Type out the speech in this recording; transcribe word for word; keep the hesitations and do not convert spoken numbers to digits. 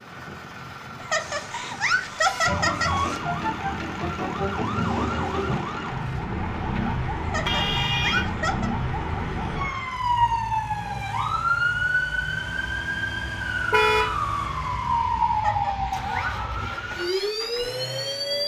(no speech)